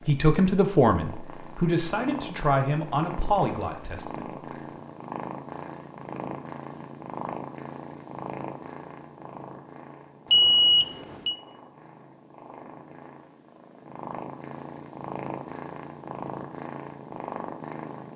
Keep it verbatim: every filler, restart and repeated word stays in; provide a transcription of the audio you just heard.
He took him to the foreman, who decided to try him on a polyglot test.